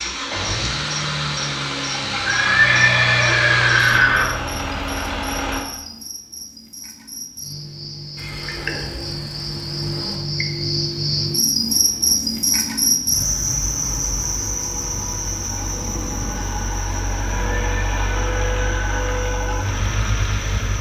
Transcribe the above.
(no speech)